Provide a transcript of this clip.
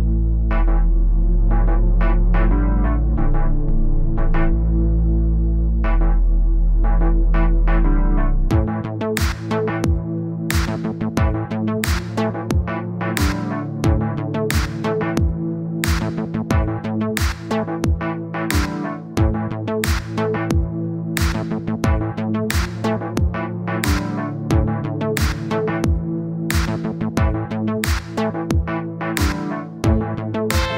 (no speech)